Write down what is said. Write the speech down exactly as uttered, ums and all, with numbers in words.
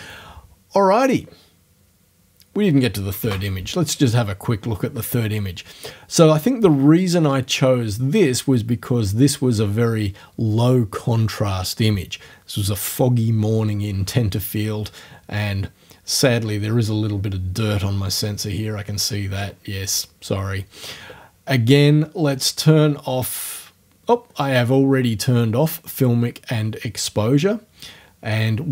Alrighty. We didn't get to the third image. Let's just have a quick look at the third image. So I think the reason I chose this was because this was a very low contrast image. This was a foggy morning in Tenterfield, and sadly there is a little bit of dirt on my sensor here. I can see that. Yes, sorry. Again, let's turn off. Oh, I have already turned off filmic and exposure. And